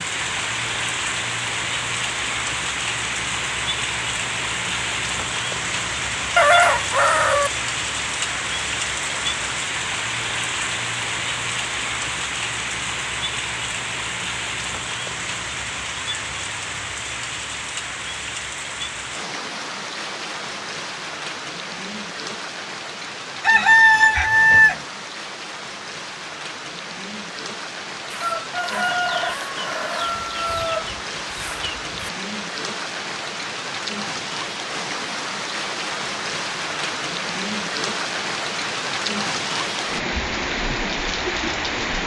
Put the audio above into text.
(no speech)